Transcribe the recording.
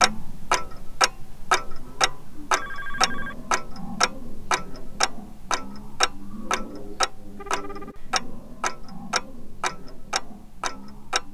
(no speech)